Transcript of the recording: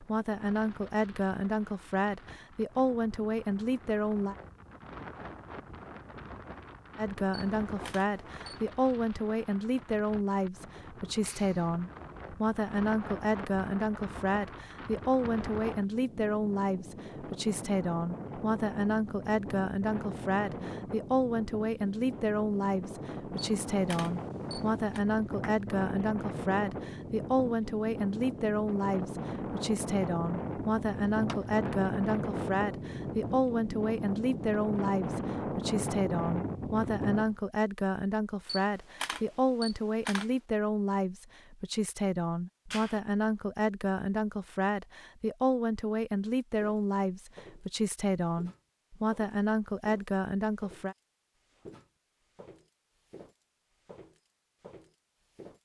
Mother and Uncle Edgar and Uncle Fred, they all went away and lived their own life. Edgar and Uncle Fred, they all went away and lived their own lives, but she stayed on. Mother and Uncle Edgar and Uncle Fred, they all went away and lived their own lives, but she stayed on. Mother and Uncle Edgar and Uncle Fred, they all went away and lived their own lives, but she stayed on. Mother and Uncle Edgar and Uncle Fred, they all went away and lived their own lives, but she stayed on. Mother and Uncle Edgar and Uncle Fred, they all went away and lived their own lives, but she stayed on. Mother and Uncle Edgar and Uncle Fred, they all went away and lived their own lives, but she stayed on. Mother and Uncle Edgar and Uncle Fred, they all went away and lived their own lives, but she stayed on. Mother and Uncle Edgar and Uncle Fred.